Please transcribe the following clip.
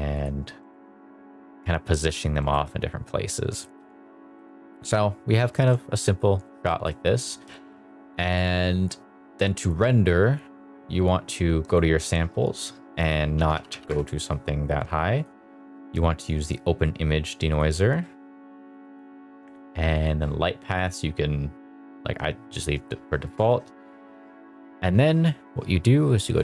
and kind of positioning them off in different places. So we have kind of a simple shot like this. And then to render, you want to go to your samples and not go to something that high. You want to use the open image denoiser. And then light paths, you can, like, I just leave it for default. And then what you do is you go